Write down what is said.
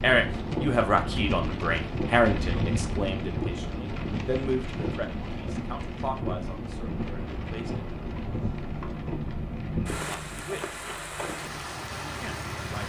Eric, you have Rakheed on the brain, Harrington exclaimed impatiently, then moved to the threatened piece counterclockwise on the circle where he placed it. Wait.